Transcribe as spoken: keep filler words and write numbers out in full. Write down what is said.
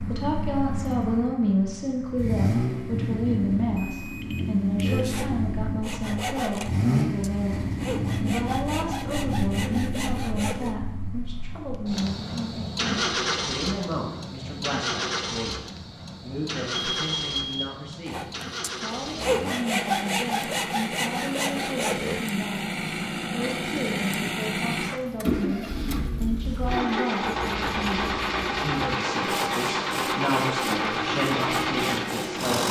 The top gallant saw below me was soon cleared up, which relieved the mass, and in a short time I got my son killed under there. But I lost overboard and fell like that, which troubled me as a company. In a moment, Mister Blackstock waited. Moved her attention he did not perceive. All the time I was dead, and all the way to the Those two, they topsail dozers, and Chigar and Black. Now,